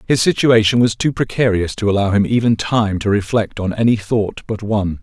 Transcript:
His situation was too precarious to allow him even time to reflect on any thought but one.